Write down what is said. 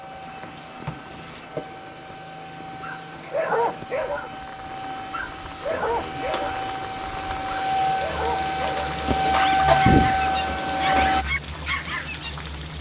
(no speech)